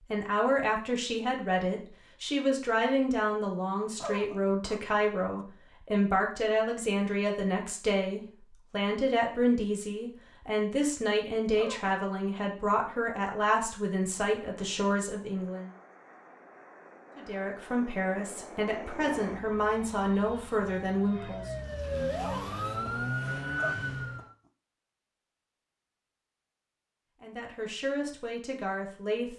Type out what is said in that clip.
An hour after she had read it, she was driving down the long straight road to Cairo, embarked at Alexandria the next day, landed at Brindisi, and this night and day traveling had brought her at last within sight of the shores of England. To Derek from Paris, and at present her mind saw no further than Wimpole. And that her surest way to Garth lay